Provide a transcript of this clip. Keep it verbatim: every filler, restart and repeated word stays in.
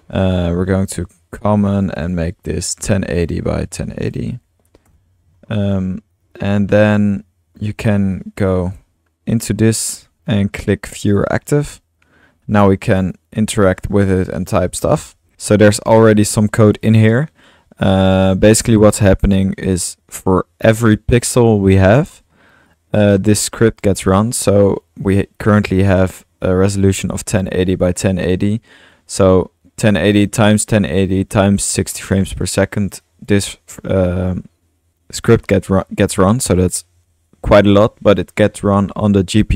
Uh, we're going to common and make this ten eighty by ten eighty. Um, and then you can go into this and click viewer active. Now we can interact with it and type stuff. So there's already some code in here. Uh, basically what's happening is for every pixel we have, uh, this script gets run. So we currently have a resolution of ten eighty by ten eighty. So ten eighty times ten eighty times sixty frames per second, this uh, script get ru gets run. So that's quite a lot, but it gets run on the G P U.